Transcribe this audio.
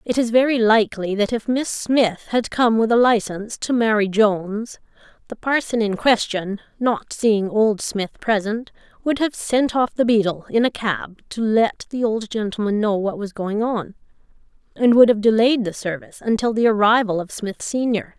It is very likely that if Miss Smith had come with a license to marry Jones, the parson in question, not seeing old Smith present, would have sent off the beadle in a cab to let the old gentleman know what was going on, and would have delayed the service until the arrival of Smith senior.